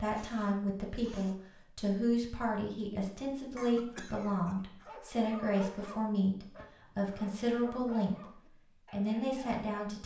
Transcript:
that time with the people to whose party he ostensibly belonged, said a grace before meat, of considerable length, and then they sat down to